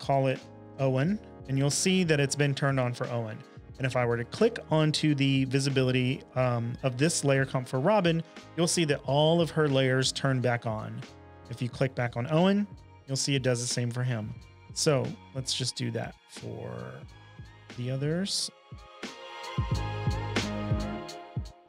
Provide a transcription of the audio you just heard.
call it Owen, and you'll see that it's been turned on for Owen. And if I were to click onto the visibility of this layer comp for Robin, you'll see that all of her layers turn back on. If you click back on Owen, you'll see it does the same for him. So let's just do that for the others.